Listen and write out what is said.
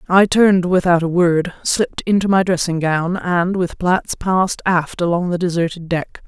I turned without a word, slipped into my dressing gown, and, with Platts, passed aft along the deserted deck.